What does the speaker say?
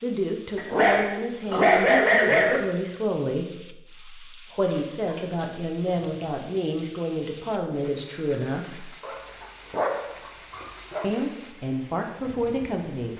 The Duke took the letter in his hand and looked at it very slowly. What he says about young men without means going into Parliament is true enough. And bark before the company.